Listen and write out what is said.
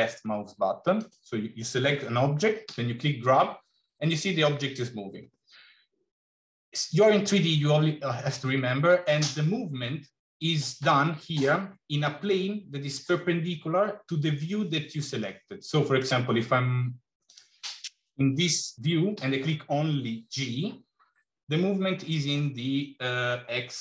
left mouse button. So you select an object, then you click grab, and you see the object is moving. You're in 3D, you only have to remember, and the movement is done here in a plane that is perpendicular to the view that you selected. So for example, if I'm in this view and I click only G, the movement is in the X